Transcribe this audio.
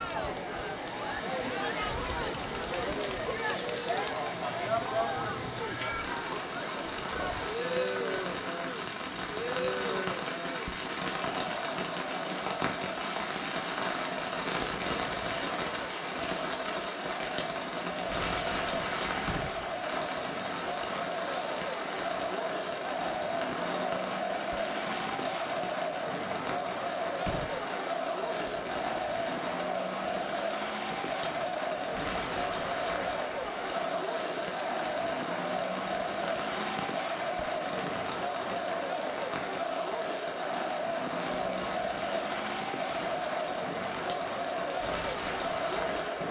(no speech)